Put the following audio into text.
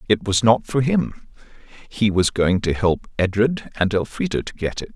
it was not for him. He was going to help Edred and Elfrida to get it.